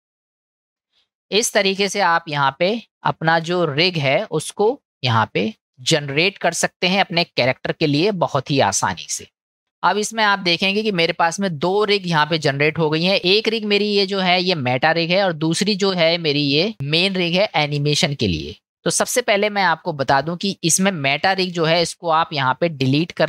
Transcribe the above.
इस तरीके से आप यहाँ पे अपना जो रिग है उसको यहाँ पे जनरेट कर सकते हैं अपने कैरेक्टर के लिए बहुत ही आसानी से। अब इसमें आप देखेंगे कि मेरे पास में 2 रिग यहाँ पे जनरेट हो गई हैं। एक रिग मेरी ये जो है ये मेटा रिग है और दूसरी जो है मेरी ये मेन रिग है एनिमेशन के लिए। तो सबसे पहले मैं आपको बता दूं कि इसमें मेटा रिग जो है इसको आप यहाँ पे डिलीट कर